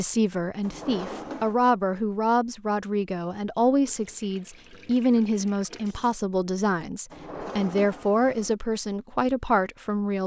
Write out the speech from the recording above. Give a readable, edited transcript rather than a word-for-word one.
deceiver and thief, a robber who robs Rodrigo and always succeeds even in his most impossible designs, and therefore is a person quite apart from real